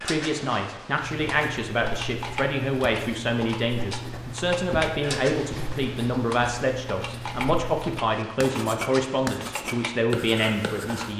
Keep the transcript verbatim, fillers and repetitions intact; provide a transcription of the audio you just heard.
Previous night, naturally anxious about the ship threading her way through so many dangers, uncertain about being able to complete the number of our sledge dogs, and much occupied in closing my correspondence, to which there would be an end for at least a year.